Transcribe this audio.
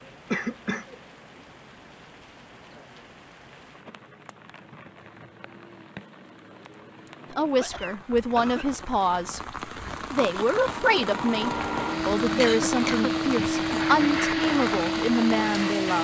A whisper with one of his paws. They were afraid of me. Oh, but there is something fierce, untamable in the man they love.